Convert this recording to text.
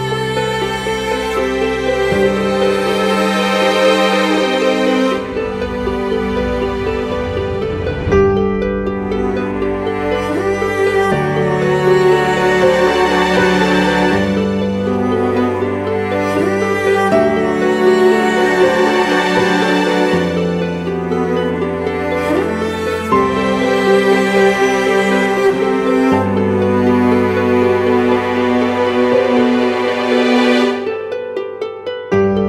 (no speech)